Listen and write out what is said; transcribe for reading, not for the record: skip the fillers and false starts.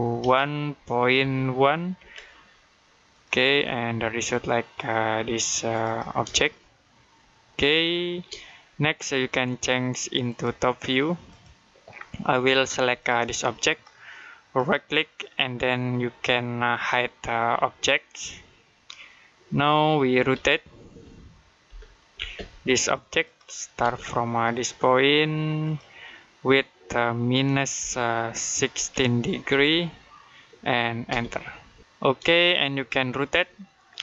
1.1. Okay, and the result like this object. Okay, next you can change into top view. I will select this object, right click, and then you can hide objects. Now we rotate this object, start from this point with minus 16 degree and enter. Okay, and you can rotate